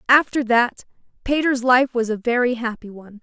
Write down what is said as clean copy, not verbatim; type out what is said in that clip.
After that, Peter's life was a very happy one.